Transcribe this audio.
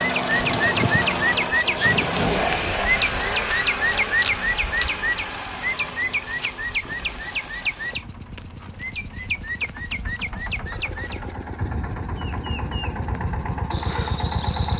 (no speech)